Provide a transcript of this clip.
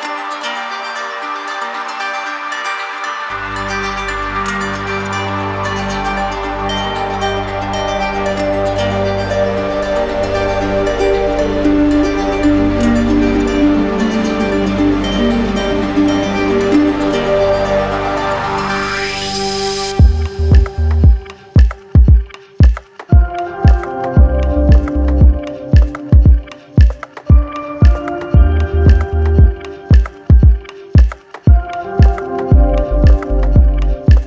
(no speech)